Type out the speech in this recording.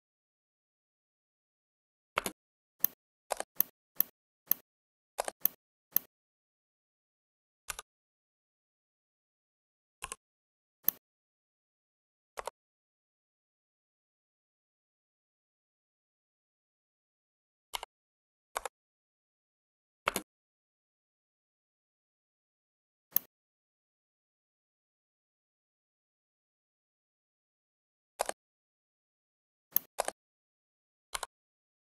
(no speech)